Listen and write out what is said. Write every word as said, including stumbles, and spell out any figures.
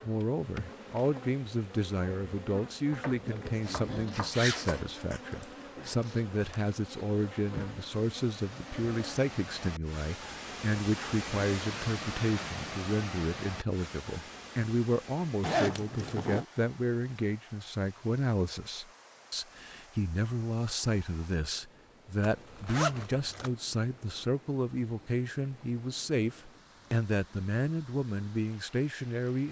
Moreover, all dreams of desire of adults usually contain something besides satisfaction, something that has its origin in the sources of the purely psychic stimuli and which requires interpretation to render it intelligible. And we were almost able to forget that we're engaged in psychoanalysis. He never lost sight of this, that, being just outside the circle of evocation, he was safe, and that the man and woman being stationary